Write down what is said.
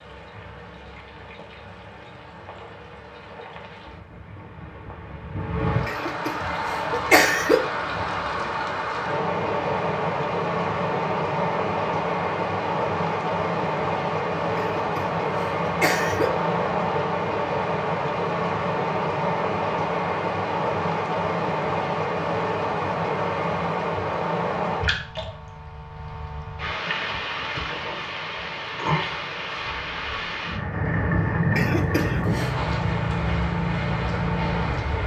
(no speech)